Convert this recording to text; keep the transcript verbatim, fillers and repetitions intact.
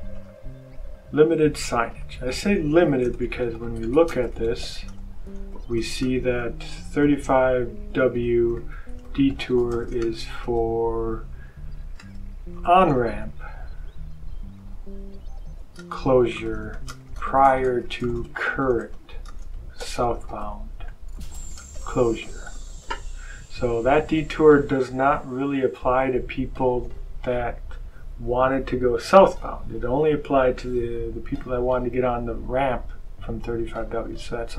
Limited signage. I say limited because when we look at this, we see that thirty-five W detour is for on-ramp closure prior to current southbound closure. So that detour does not really apply to people that wanted to go southbound. It only applied to the, the people that wanted to get on the ramp from thirty-five W. So that's